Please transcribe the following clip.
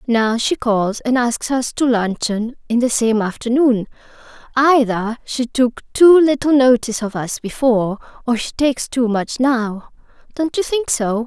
Now she calls and asks us to luncheon in the same afternoon. Either she took too little notice of us before, or she takes too much now. Don't you think so?